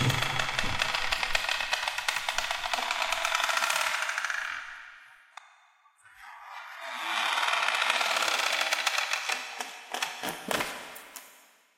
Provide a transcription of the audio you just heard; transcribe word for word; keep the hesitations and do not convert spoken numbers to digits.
(no speech)